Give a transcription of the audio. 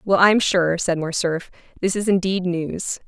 "Well, I'm sure," said Morcerf, "this is indeed news.